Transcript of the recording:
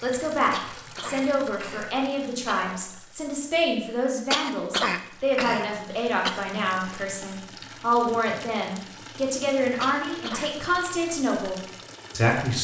Let's go back. Send over for any of the tribes. Send to Spain for those Vandals. They have had enough of Adolf by now, curse him. I'll warrant them. Get together an army and take Constantinople. Exactly